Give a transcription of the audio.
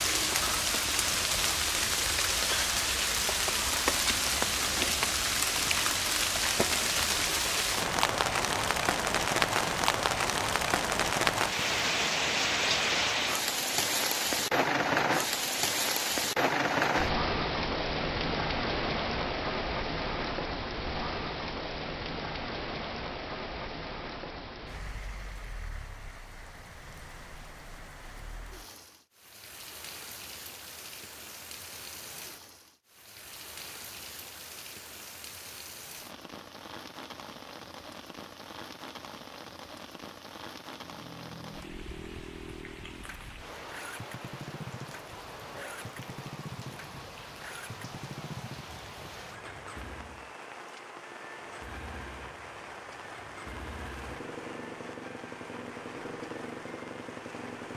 (no speech)